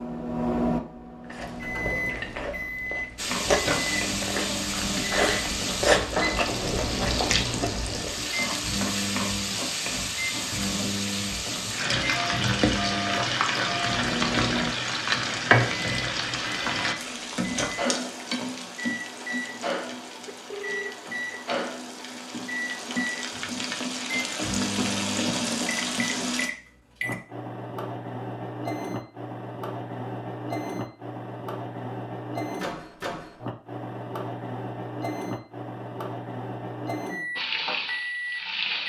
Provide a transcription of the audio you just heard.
(no speech)